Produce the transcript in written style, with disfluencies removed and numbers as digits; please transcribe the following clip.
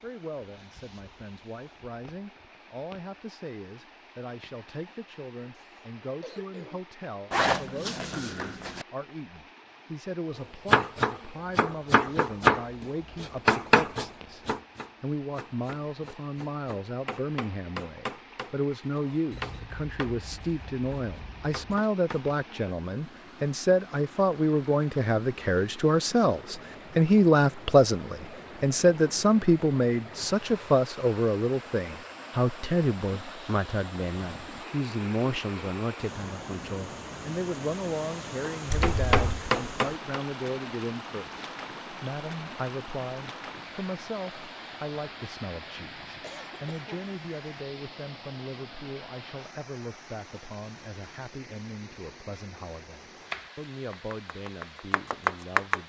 "Very well, then," said my friend's wife, rising. "All I have to say is, that I shall take the children and go to an hotel until those cheeses are eaten." He said it was a plot to deprive him of his living by waking up the corpses, and we walked miles upon miles out Birmingham way, but it was no use, the country was steeped in oil. I smiled at the black gentleman, and said I thought we were going to have the carriage to ourselves, and he laughed pleasantly, and said that some people made such a fuss over a little thing. How terrible, muttered Bernard. His emotions were not yet under control. And they would run along carrying heavy bags and fight round the door to get in first. "Madam," I replied, "for myself, I like the smell of cheese, and the journey the other day with them from Liverpool I shall ever look back upon as a happy ending to a pleasant holiday." Told me about Bernard being in love with